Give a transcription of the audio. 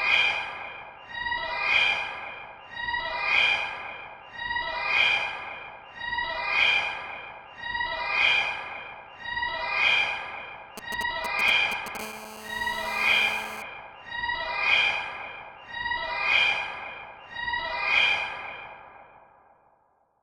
(no speech)